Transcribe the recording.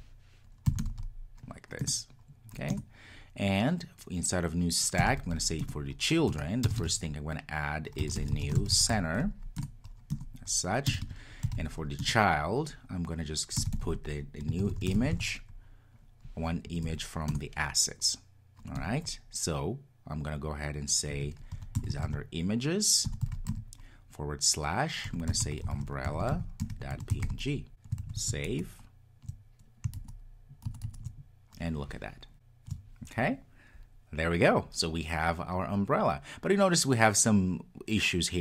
like this, okay? And inside of new stack, I'm going to say for the children, the first thing I'm going to add is a new center, as such. And for the child, I'm going to just put a new image, one image from the assets. All right, so I'm going to go ahead and say is under images, / I'm going to say umbrella.png. Save. And look at that. Okay, there we go. So we have our umbrella. But you notice we have some issues here.